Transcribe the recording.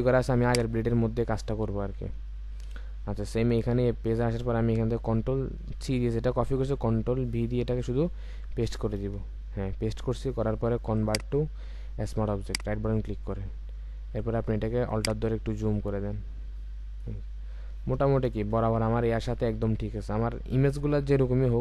করা আছে আমি আগের ব্লেডের মধ্যে কাজটা করব আর কি। আচ্ছা সেম এখানে পেজে আসার পর আমি এখান থেকে কন্ট্রোল সি দিয়ে যেটা কপি করছি কন্ট্রোল ভি দিয়ে এটাকে শুধু পেস্ট করে দিব। হ্যাঁ পেস্ট করছি, করার পরে convert to smart object right button click করে এরপরে আপনি এটাকে অল্টার ধরে একটু জুম করে দেন। মোটামুটি কি বরাবর আমার এর সাথে একদম ঠিক আছে। আমার ইমেজগুলো যেরকমই হোক